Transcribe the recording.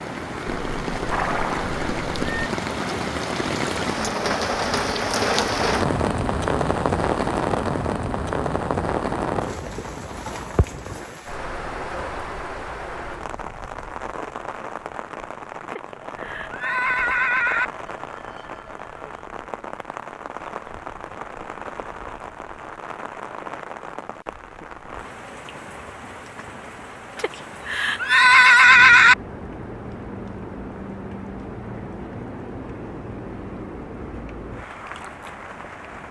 (no speech)